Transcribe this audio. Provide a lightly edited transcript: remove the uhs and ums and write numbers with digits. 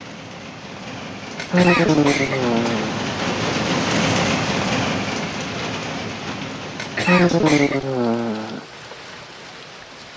(no speech)